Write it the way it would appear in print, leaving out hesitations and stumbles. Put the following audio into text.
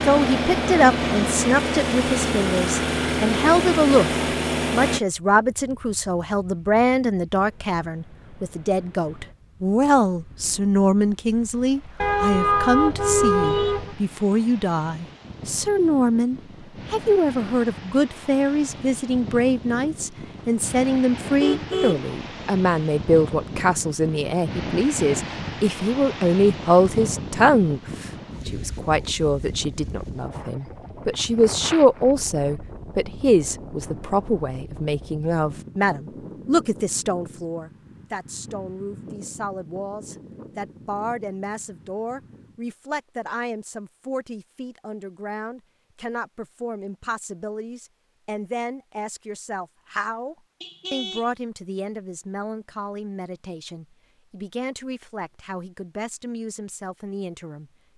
So he picked it up and snuffed it with his fingers and held it aloof, much as Robinson Crusoe held the brand in the dark cavern with the dead goat. "Well, Sir Norman Kingsley, I have come to see you before you die." "Sir Norman, have you ever heard of good fairies visiting brave knights and setting them free?" "Surely a man may build what castles in the air he pleases, if he will only hold his tongue." She was quite sure that she did not love him, but she was sure also that his was the proper way of making love. "Madam, look at this stone floor, that stone roof, these solid walls, that barred and massive door. Reflect that I am some 40 feet underground, cannot perform impossibilities, and then ask yourself, how?" It brought him to the end of his melancholy meditation. He began to reflect how he could best amuse himself in the interim,